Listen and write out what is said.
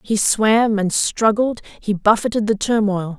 He swam and struggled, he buffeted the turmoil.